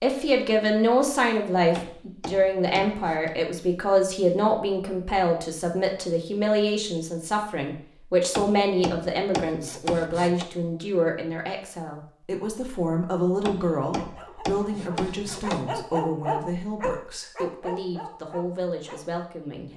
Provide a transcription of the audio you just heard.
If he had given no sign of life during the empire, it was because he had not been compelled to submit to the humiliations and suffering which so many of the immigrants were obliged to endure in their exile. It was the form of a little girl building a bridge of stones over one of the hill brooks. Folk believed the whole village was welcoming him.